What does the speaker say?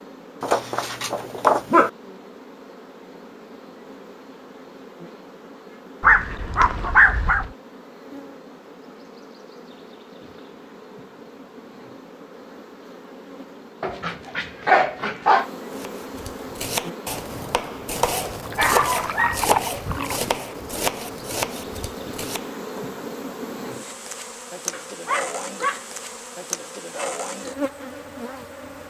(no speech)